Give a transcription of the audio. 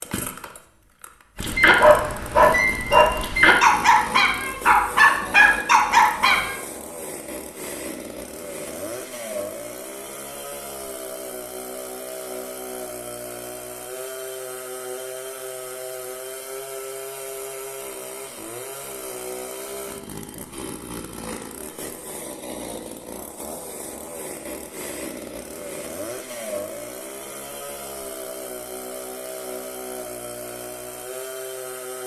(no speech)